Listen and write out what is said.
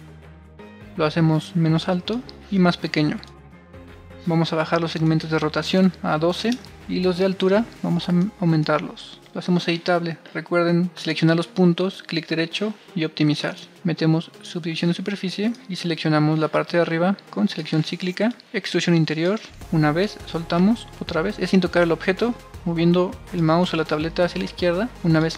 Lo hacemos menos alto y más pequeño. Vamos a bajar los segmentos de rotación a 12 y los de altura vamos a aumentarlos. Lo hacemos editable. Recuerden seleccionar los puntos, clic derecho y optimizar. Metemos subdivisión de superficie y seleccionamos la parte de arriba con selección cíclica, extrusión interior. Una vez soltamos, otra vez, es sin tocar el objeto, moviendo el mouse o la tableta hacia la izquierda. Una vez